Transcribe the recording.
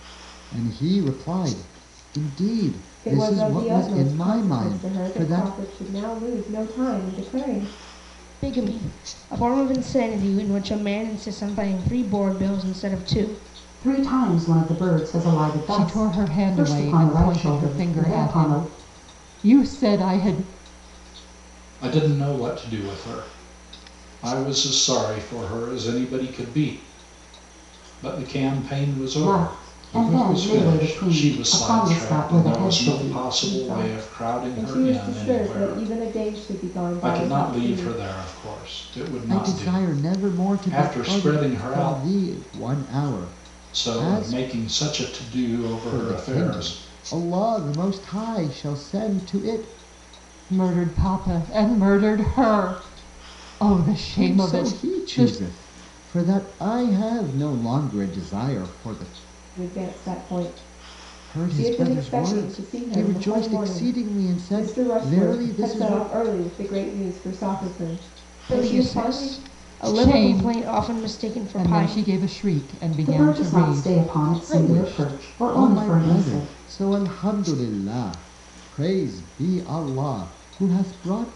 And he replied, "Indeed, this is what was in my mind, for that prophet should now lose no time in declaring." Bigamy, a form of insanity in which a man insists on paying 3 board bills instead of 2. 3 times one of the birds has alighted thus. She tore her hand away and pointed her finger at him. "You said I had..." I didn't know what to do with her. I was as sorry for her as anybody could be. But the campaign was over. And then she was sidetracked, and there was no possible way of crowding her in anywhere. I could not leave her there, of course. It would not do. I desire never more to be after spreading her out 1 hour. So, making such a to-do over her affairs, Allah the Most High shall send to it murdered Papa and murdered her. Oh, the shame of it. So he chooseth, for that I have no longer a desire for the... We advanced that point. Heard his brother's words. He rejoiced exceedingly and said, "Verily, this is what..." early with the great news for Socrates. A little complaint often mistaken for piety. And then she gave a shriek and began to read. The bird does not stay upon its singular perch, or only for an instant. So Alhamdulillah, praise be Allah, who hath brought